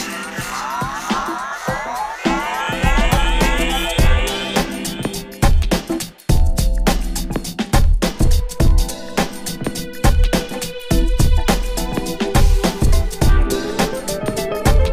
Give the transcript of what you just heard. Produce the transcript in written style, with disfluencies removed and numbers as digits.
(no speech)